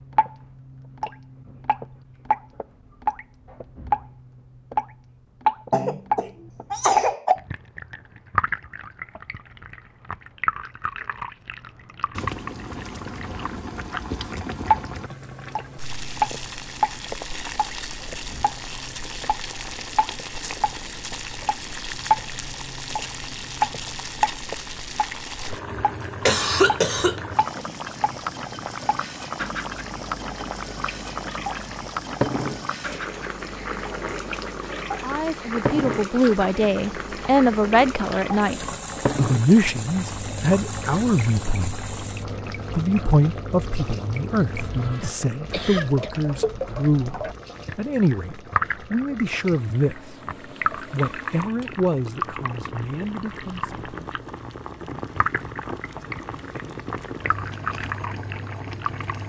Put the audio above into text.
Of a beautiful blue by day, and of a red color at night. The Venusians had our viewpoint, the viewpoint of people on the earth when we said the workers rule. At any rate, we may be sure of this: whatever it was that caused man to become so